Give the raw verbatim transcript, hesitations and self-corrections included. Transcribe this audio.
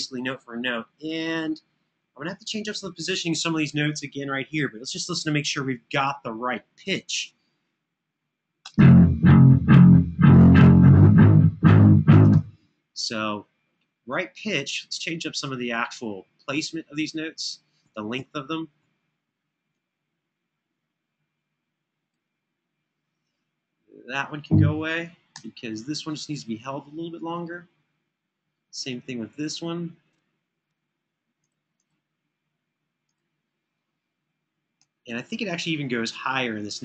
basically note for note. And I'm going to have to change up some of the positioning of some of these notes again right here, but let's just listen to make sure we've got the right pitch. So, right pitch, let's change up some of the actual placement of these notes, the length of them. That one can go away because this one just needs to be held a little bit longer. Same thing with this one. And I think it actually even goes higher in this